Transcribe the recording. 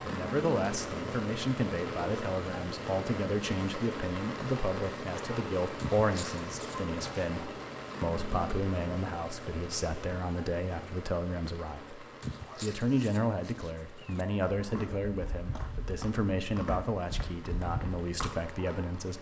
Nevertheless, the information conveyed by the telegrams altogether changed the opinion of the public as to the guilt or innocence of Phineas Finn. The most popular man in the House could he have sat there on the day after the telegrams arrived. The Attorney General had declared, and many others had declared with him, that this information about the latchkey did not in the least affect the evidence as